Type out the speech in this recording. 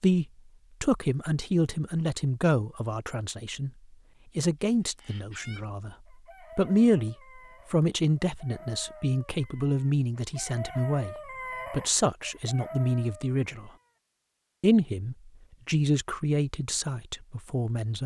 The "took him and healed him and let him go" of our translation is against the notion rather, but merely from its indefiniteness being capable of meaning that he sent him away, but such is not the meaning of the original. In him, Jesus created sight before men's